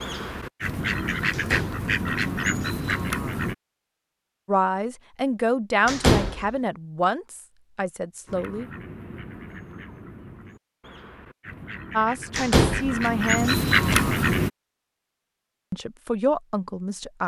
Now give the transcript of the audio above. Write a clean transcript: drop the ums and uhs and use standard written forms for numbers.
Rise and go down to my cabin at once, I said slowly. Asked, trying to seize my hand. For your uncle, Mr.